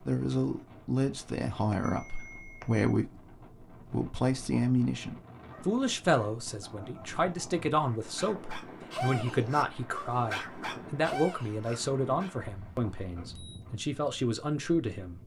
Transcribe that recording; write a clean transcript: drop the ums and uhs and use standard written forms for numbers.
There is a ledge there higher up where we will place the ammunition. Foolish fellow, says Wendy, tried to stick it on with soap. And when he could not, he cried. And that woke me, and I sewed it on for him. Growing pains, and she felt she was untrue to him.